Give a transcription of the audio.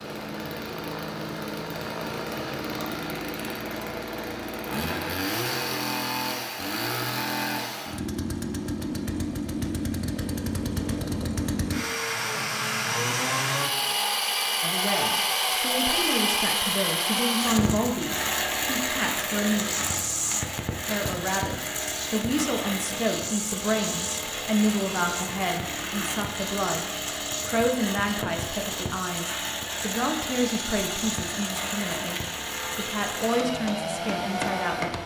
She didn't find Baldy, two cats for a meat, hare or rabbit. The weasel and stoat eat the brains and nibble about the head and suck the blood. Crows and magpies pick at the eyes. The dog tears his prey to pieces indiscriminately. The cat always turns the skin inside out like